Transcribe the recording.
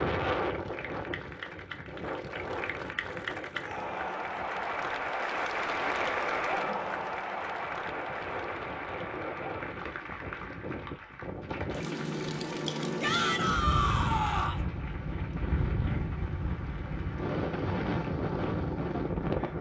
(no speech)